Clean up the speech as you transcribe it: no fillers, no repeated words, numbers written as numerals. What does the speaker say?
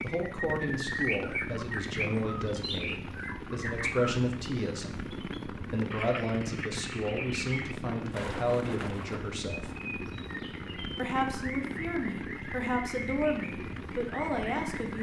The whole Corrigan school, as it is generally designated, is an expression of teaism. In the broad lines of this school, we seem to find the vitality of nature herself. Perhaps you would fear me, perhaps adore me, but all I ask of you